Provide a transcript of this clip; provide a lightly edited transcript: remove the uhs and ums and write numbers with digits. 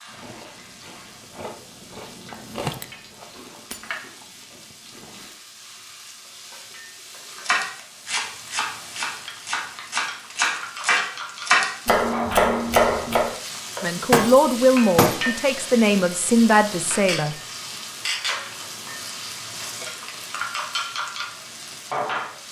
Called Lord Wilmore, who takes the name of Sinbad the Sailor.